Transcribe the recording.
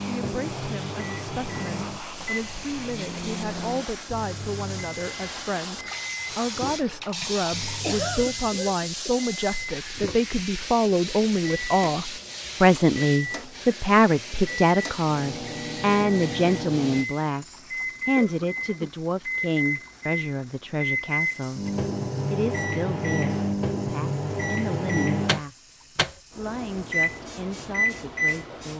He embraced him as a specimen, and in 3 minutes we had all but died for one another as friends. Our goddess of grub was built on lines so majestic that they could be followed only with awe. Presently the parrot picked out a card, and the gentleman in black handed it to the Dwarf King, treasurer of the treasure castle. It is still there, packed in the linen sacks, lying just inside the great door.